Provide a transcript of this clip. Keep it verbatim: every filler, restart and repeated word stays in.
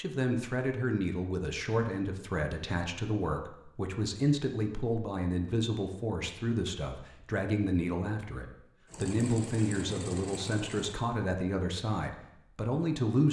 Each of them threaded her needle with a short end of thread attached to the work, which was instantly pulled by an invisible force through the stuff, dragging the needle after it. The nimble fingers of the little seamstress caught it at the other side, but only to lose